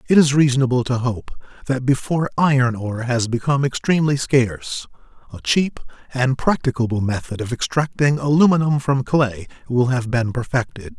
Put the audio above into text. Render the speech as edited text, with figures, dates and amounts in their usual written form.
It is reasonable to hope that before iron ore has become extremely scarce, a cheap and practicable method of extracting aluminum from clay will have been perfected.